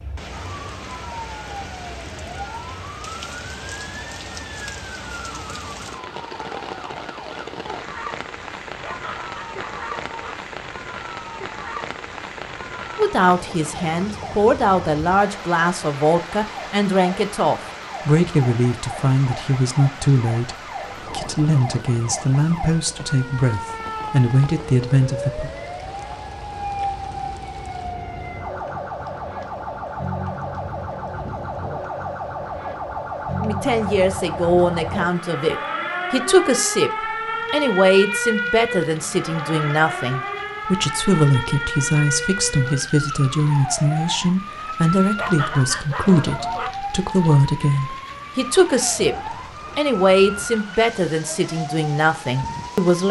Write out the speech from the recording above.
Put out his hand, poured out a large glass of vodka and drank it off. Greatly relieved to find that he was not too late, Kitty leant against the lamppost to take breath and awaited the advent of the pup. Maybe 10 years ago, on account of it, he took a sip. Anyway, it seemed better than sitting doing nothing. Richard Swiveller kept his eyes fixed on his visitor during its narration, and directly it was concluded, took the word again. He took a sip. Anyway, it seemed better than sitting doing nothing. It was